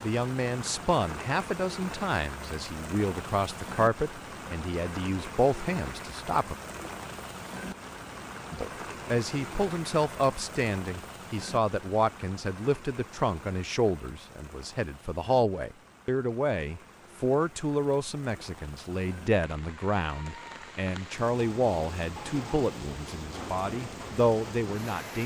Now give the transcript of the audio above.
The young man spun half a dozen times as he wheeled across the carpet, and he had to use both hands to stop him. As he pulled himself up standing, he saw that Watkins had lifted the trunk on his shoulders and was headed for the hallway. Cleared away, 4 Tularosa Mexicans lay dead on the ground, and Charlie Wall had 2 bullet wounds in his body, though they were not dangerous.